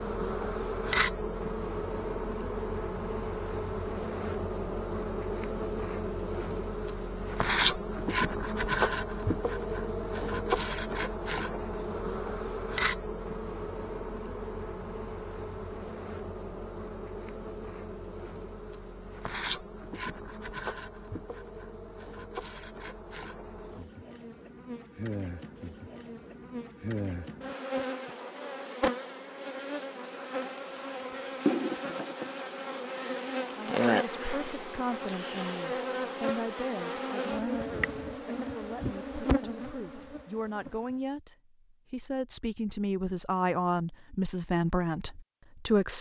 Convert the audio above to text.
There's perfect confidence in you, and I beg, as an honor, that you will let me put it to proof. You are not going yet? He said, speaking to me with his eye on Mrs. Van Brandt. To